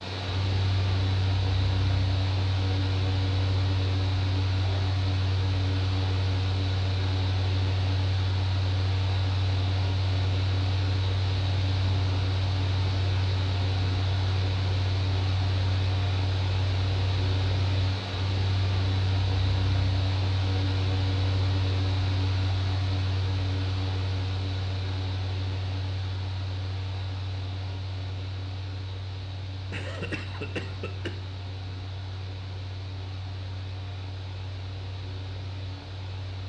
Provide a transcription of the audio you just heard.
(no speech)